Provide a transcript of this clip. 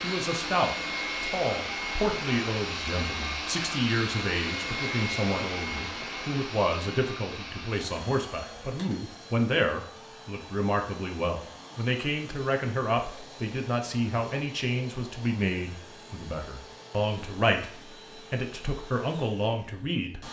He was a stout, tall, portly old gentleman, 60 years of age, but looking somewhat older, whom it was a difficulty to place on horseback, but who, when there, looked remarkably well. When they came to reckon her up, they did not see how any change was to be made for the better. Long to write, and it took her uncle long to read,